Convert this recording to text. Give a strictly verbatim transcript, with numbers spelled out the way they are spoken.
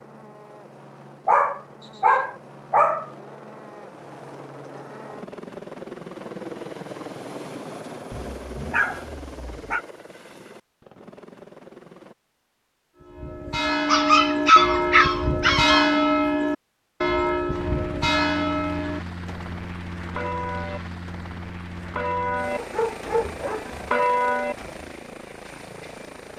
(no speech)